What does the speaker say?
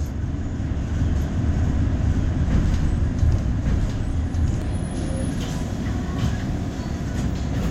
(no speech)